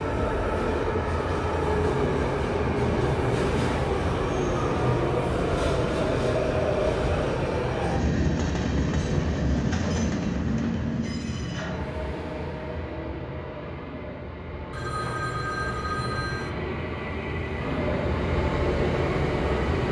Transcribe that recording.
(no speech)